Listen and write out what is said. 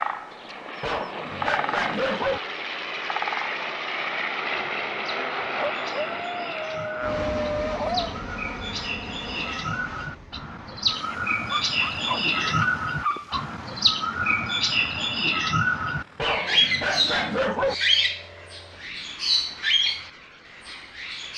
(no speech)